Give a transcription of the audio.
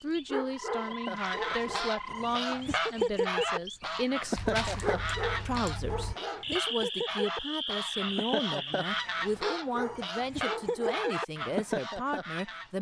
Through Julie's stormy heart there swept longings and bitternesses, inexpressible. Trousers. This was the Cleopatra Semyonovna with whom one could venture to do anything as her partner, the